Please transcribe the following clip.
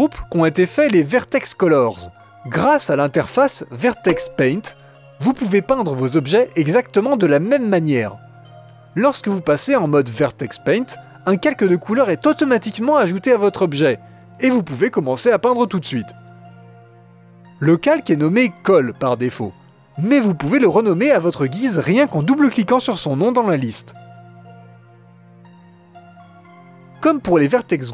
groupes qu'ont été faits les Vertex Colors. Grâce à l'interface Vertex Paint, vous pouvez peindre vos objets exactement de la même manière. Lorsque vous passez en mode Vertex Paint, un calque de couleur est automatiquement ajouté à votre objet, et vous pouvez commencer à peindre tout de suite. Le calque est nommé Colle par défaut, mais vous pouvez le renommer à votre guise rien qu'en double-cliquant sur son nom dans la liste. Comme pour les Vertex